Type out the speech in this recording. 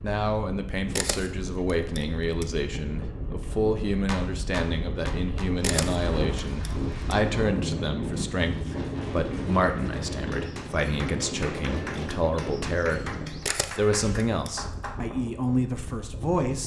Now, in the painful surges of awakening realization, of full human understanding of that inhuman annihilation, I turned to them for strength. But Martin, I stammered, fighting against choking, intolerable terror. There was something else. I.e., only the first voice.